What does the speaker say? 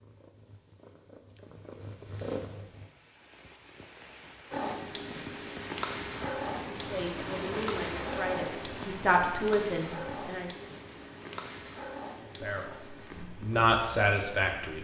Wait, I believe my arthritis. He stopped to listen, and I. Barrel. Not satisfactory.